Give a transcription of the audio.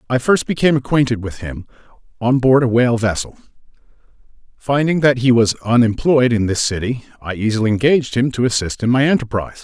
I first became acquainted with him on board a whale vessel. Finding that he was unemployed in this city, I easily engaged him to assist in my enterprise.